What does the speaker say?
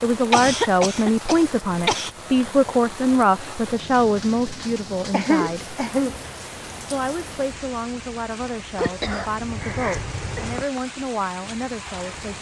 It was a large shell with many points upon it. These were coarse and rough, but the shell was most beautiful inside. So I was placed along with a lot of other shells in the bottom of the boat, and every once in a while another shell was placed